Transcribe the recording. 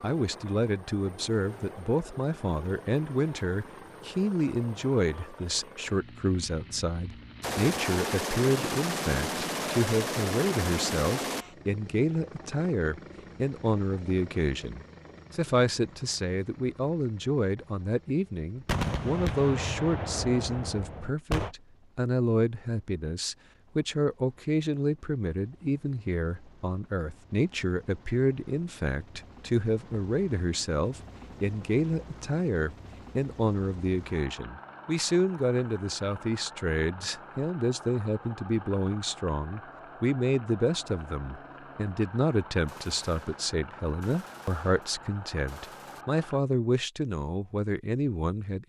I was delighted to observe that both my father and Winter keenly enjoyed this short cruise outside. Nature appeared, in fact, to have arrayed herself in gala attire in honor of the occasion. Suffice it to say that we all enjoyed on that evening one of those short seasons of perfect, unalloyed happiness which are occasionally permitted even here on earth. Nature appeared, in fact, to have arrayed herself in gala attire in honor of the occasion. We soon got into the southeast trades, and as they happened to be blowing strong, we made the best of them, and did not attempt to stop at St. Helena or Heart's Content. My father wished to know whether anyone had